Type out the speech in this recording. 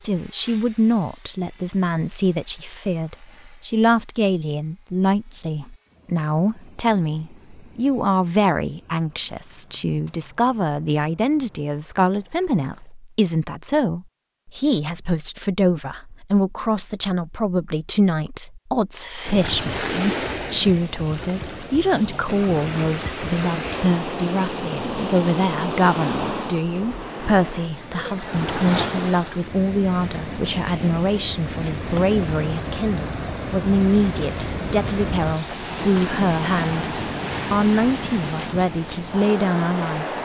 Still, she would not let this man see that she feared. She laughed gaily and lightly. "Now, tell me, you are very anxious to discover the identity of the Scarlet Pimpernel. Isn't that so? He has posted for Dover, and will cross the Channel probably tonight." "Odds fish, man," she retorted. "You don't call those bloodthirsty ruffians over there Governor, do you?" Percy, the husband whom she loved with all the ardour which her admiration for his bravery had kindled, was in immediate, deadly peril through her hand. "Are 19 of us ready to lay down our lives